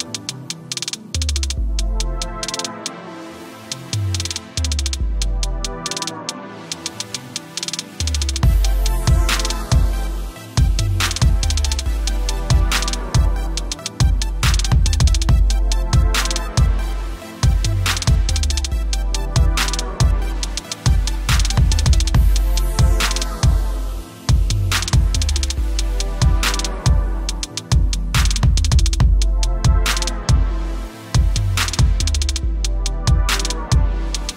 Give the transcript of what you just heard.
(no speech)